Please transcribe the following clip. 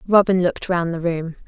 Robin looked round the room.